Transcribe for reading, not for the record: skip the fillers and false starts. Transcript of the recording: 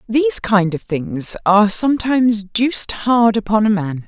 These kind of things are sometimes deuced hard upon a man.